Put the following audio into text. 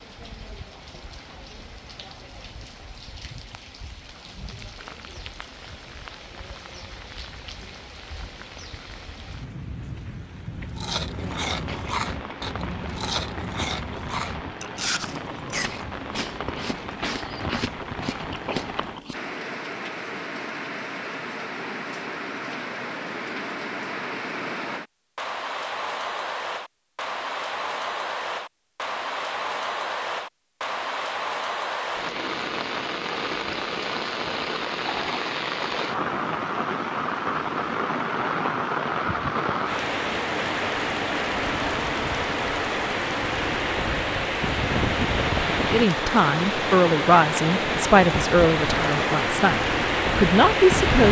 Getting time for early rising, in spite of his early retirement last night, could not be supposed